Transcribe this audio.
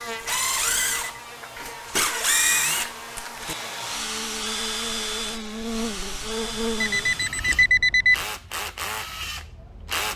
(no speech)